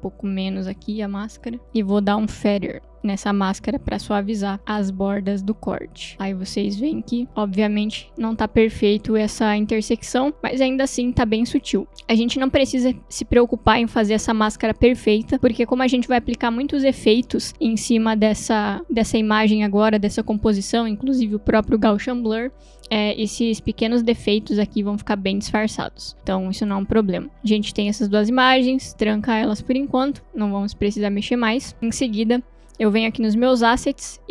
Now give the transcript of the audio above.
pouco menos aqui a máscara. E vou dar um feather nessa máscara para suavizar as bordas do corte. Aí vocês veem que, obviamente, não tá perfeito essa intersecção, mas ainda assim tá bem sutil. A gente não precisa se preocupar em fazer essa máscara perfeita, porque como a gente vai aplicar muitos efeitos em cima dessa imagem agora, dessa composição, inclusive o próprio Gaussian Blur, esses pequenos defeitos aqui vão ficar bem disfarçados. Então isso não é um problema. A gente tem essas duas imagens, tranca elas por enquanto, não vamos precisar mexer mais. Em seguida, eu venho aqui nos meus assets